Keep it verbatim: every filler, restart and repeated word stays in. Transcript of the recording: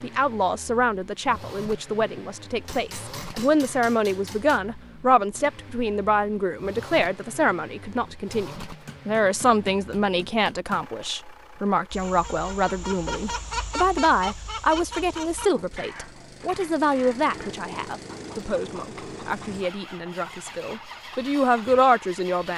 The outlaws surrounded the chapel in which the wedding was to take place, and when the ceremony was begun, Robin stepped between the bride and groom and declared that the ceremony could not continue. "There are some things that money can't accomplish," remarked young Rockwell rather gloomily. "By the by, I was forgetting the silver plate. What is the value of that which I have?" proposed Monk, after he had eaten and drunk his fill. "But you have good archers in your band.